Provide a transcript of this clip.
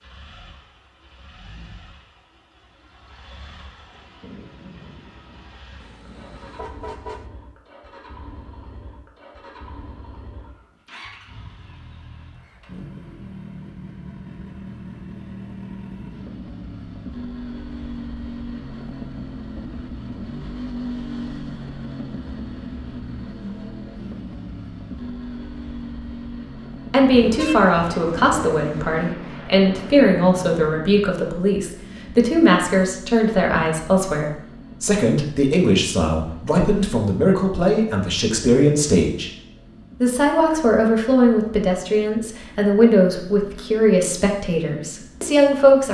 And being too far off to accost the wedding party, and fearing also the rebuke of the police, the two maskers turned their eyes elsewhere. Second, the English style, ripened from the miracle play and the Shakespearean stage. The sidewalks were overflowing with pedestrians, and the windows with curious spectators. These young folks